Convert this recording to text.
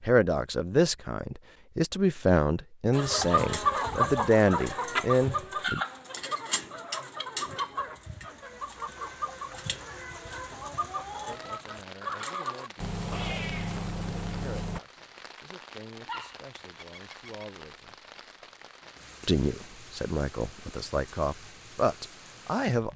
paradox of this kind is to be found in the saying of the dandy in "You," said Michael, with a slight cough. "But I have